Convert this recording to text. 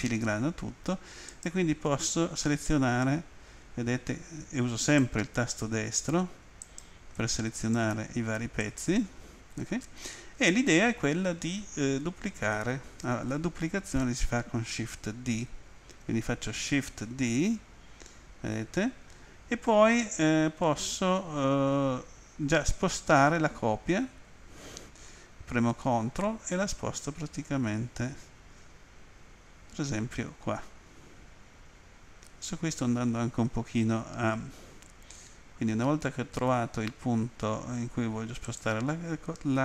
filigrano tutto, e quindi posso selezionare, vedete, e uso sempre il tasto destro per selezionare i vari pezzi, okay? E l'idea è quella di duplicare. La duplicazione si fa con Shift D, quindi faccio Shift D, vedete, e poi posso già spostare la copia, premo CTRL e la sposto praticamente, per esempio qua. Adesso qui sto andando anche un pochino a, quindi una volta che ho trovato il punto in cui voglio spostare la